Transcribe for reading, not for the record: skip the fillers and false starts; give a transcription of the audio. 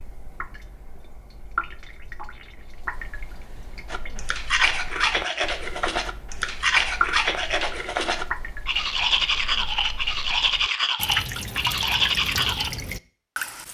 (no speech)